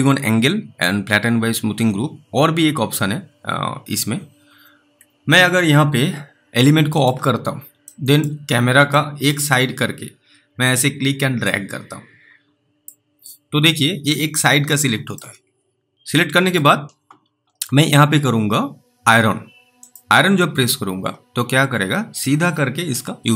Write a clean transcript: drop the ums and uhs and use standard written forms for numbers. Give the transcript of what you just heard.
Polygon angle and flatten bye smoothing group, और भी एक ऑप्शन है इसमें। मैं अगर यहाँ पे एलिमेंट को ऑफ करता हूँ, देन कैमरा का एक साइड करके मैं ऐसे क्लिक एंड ड्रैग करता हूँ, तो देखिए ये एक साइड का सिलेक्ट होता है। सिलेक्ट करने के बाद मैं यहाँ पे करूँगा आयरन जब प्रेस करूँगा तो क्या करेगा, सीधा करके इसका